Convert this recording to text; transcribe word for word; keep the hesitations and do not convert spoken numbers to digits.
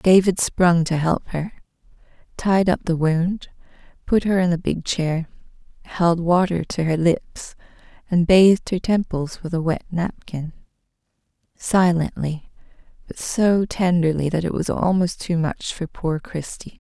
David sprung to help her, tied up the wound, put her in a big chair, held water to her lips, and bathed her temples with a wet napkin. Silently, but so tenderly that it was almost too much for poor Christy.